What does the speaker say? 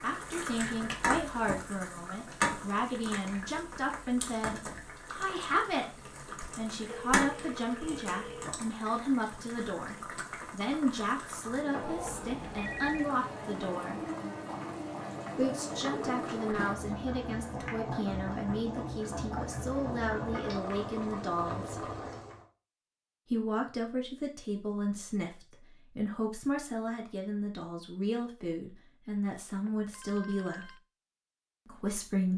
After thinking quite hard for a moment, Raggedy Ann jumped up and said, "I have it!" And she caught up the jumping Jack and held him up to the door. Then Jack slid up his stick and unlocked the door. Boots jumped after the mouse and hit against the toy piano and made the keys tinkle so loudly it awakened the dolls. He walked over to the table and sniffed, in hopes Marcella had given the dolls real food and that some would still be left. Whispering